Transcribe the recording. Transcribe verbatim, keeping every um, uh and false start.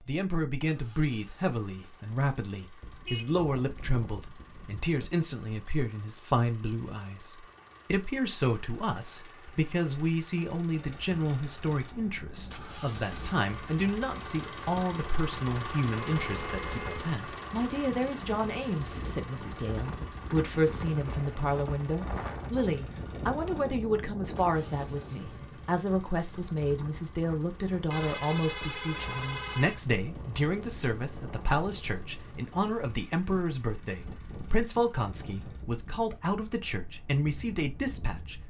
The Emperor began to breathe heavily and rapidly. His lower lip trembled, and tears instantly appeared in his fine blue eyes. It appears so to us because we see only the general historic interest of that time and do not see all the personal human interest that people had. My dear, there is John Ames, said Missus Dale, who had first seen him from the parlour window. Lily, I wonder whether you would come as far as that with me. As the request was made, Missus Dale looked at her daughter almost beseechingly. Next day, during the service at the palace church in honor of the Emperor's birthday, Prince Volkonsky was called out of the church and received a dispatch